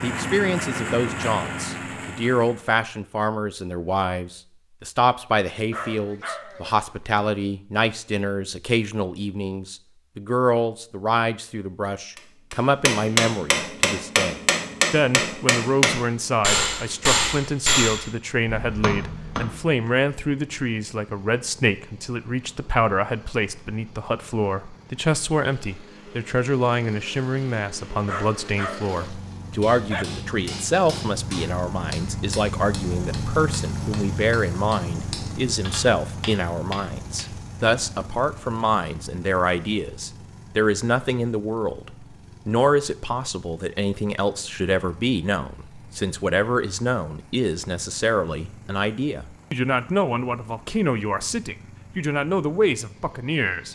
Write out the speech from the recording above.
The experiences of those jaunts, the dear old-fashioned farmers and their wives, the stops by the hayfields, the hospitality, nice dinners, occasional evenings, the girls, the rides through the brush, come up in my memory to this day. Then, when the robes were inside, I struck flint and steel to the train I had laid, and flame ran through the trees like a red snake until it reached the powder I had placed beneath the hut floor. The chests were empty, their treasure lying in a shimmering mass upon the blood-stained floor. To argue that the tree itself must be in our minds is like arguing that a person whom we bear in mind is himself in our minds. Thus, apart from minds and their ideas, there is nothing in the world, nor is it possible that anything else should ever be known, since whatever is known is necessarily an idea. You do not know on what volcano you are sitting. You do not know the ways of buccaneers.